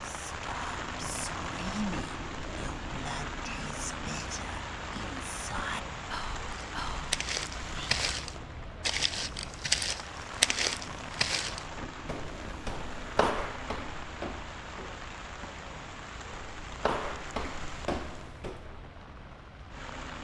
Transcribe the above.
Stop screaming. Your blood tastes bitter inside.